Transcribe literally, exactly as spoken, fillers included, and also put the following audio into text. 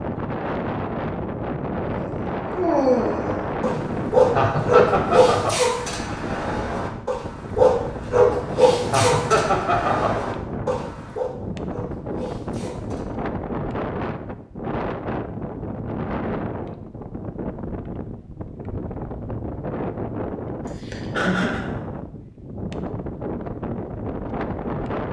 (no speech)